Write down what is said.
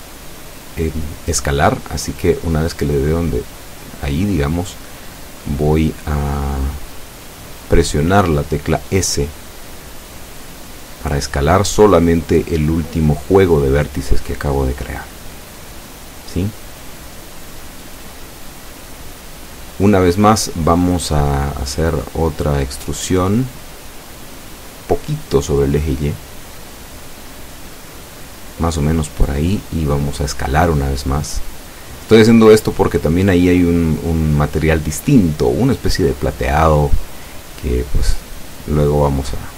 escalar, así que una vez que le dé donde ahí, digamos, voy a presionar la tecla S para escalar solamente el último juego de vértices que acabo de crear, ¿sí? Una vez más vamos a hacer otra extrusión poquito sobre el eje Y, más o menos por ahí, y vamos a escalar una vez más. Estoy haciendo esto porque también ahí hay un material distinto, una especie de plateado que pues luego vamos